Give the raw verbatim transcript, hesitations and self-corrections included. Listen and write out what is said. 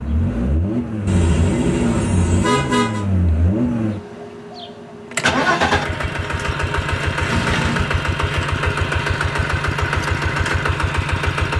(no speech)